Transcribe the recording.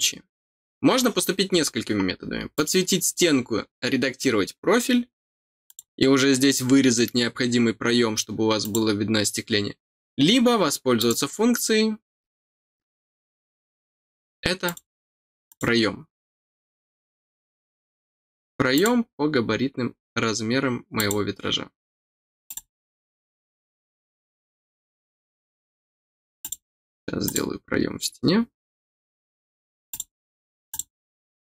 случае. Можно поступить несколькими методами. Подсветить стенку, редактировать профиль. И уже здесь вырезать необходимый проем, чтобы у вас было видно остекление. Либо воспользоваться функцией. Это проем. Проем по габаритным размерам моего витража. Сейчас сделаю проем в стене.